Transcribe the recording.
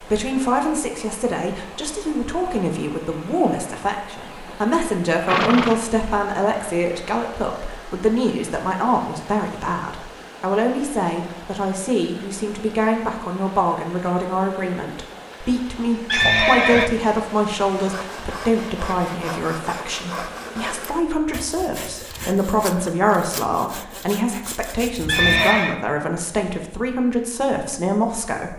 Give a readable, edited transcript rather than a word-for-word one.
Between 5 and 6 yesterday, just as we were talking of you with the warmest affection, a messenger from Uncle Stepan Alexeyevich galloped up with the news that my aunt was very bad. I will only say that I see you seem to be going back on your bargain regarding our agreement. Beat me, chop my guilty head off my shoulders, but don't deprive me of your affection. He has 500 serfs in the province of Yaroslav, and he has expectations from his grandmother of an estate of 300 serfs near Moscow.